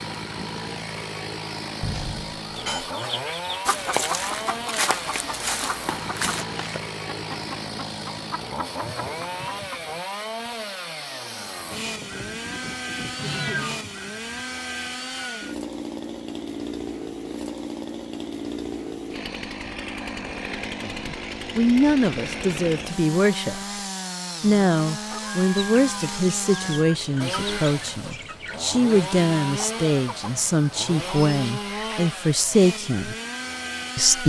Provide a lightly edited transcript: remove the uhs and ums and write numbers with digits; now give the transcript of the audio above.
We none of us deserve to be worshipped. Now, when the worst of his situation was approaching, she would get on the stage in some cheap way and forsake him.